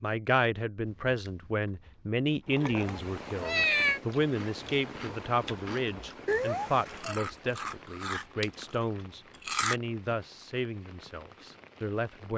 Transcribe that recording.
My guide had been present when many Indians were killed. The women escaped to the top of the ridge and fought most desperately with great stones, many thus saving themselves. Their left